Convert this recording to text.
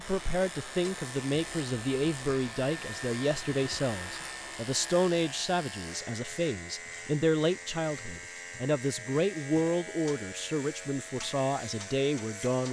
prepared to think of the makers of the Avebury Dyke as their yesterday selves, of the Stone Age savages as a phase in their late childhood, and of this great world order Sir Richmond foresaw as a day where dawn